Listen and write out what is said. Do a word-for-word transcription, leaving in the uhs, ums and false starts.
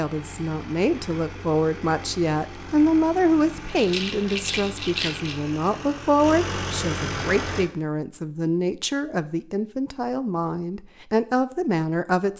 was not made to look forward much yet, and the mother who is pained and distressed because he will not look forward shows a great ignorance of the nature of the infantile mind and of the manner of its